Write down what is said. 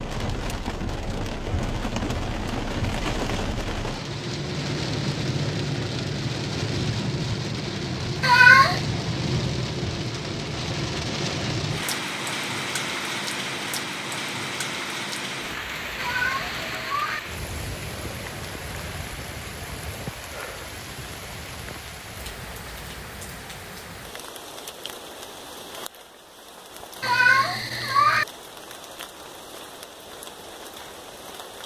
(no speech)